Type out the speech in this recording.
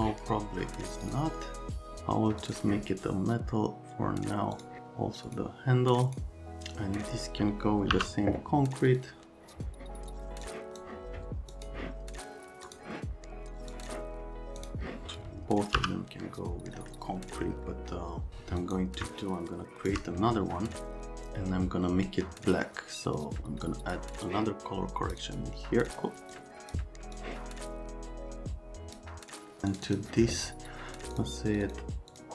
No, probably is not. I will just make it a metal for now. Also the handle, and this can go with the same concrete. Both of them can go with a concrete, but what I'm going to do, I'm gonna create another one and I'm gonna make it black. So I'm gonna add another color correction here. Oh. And to this, let's say at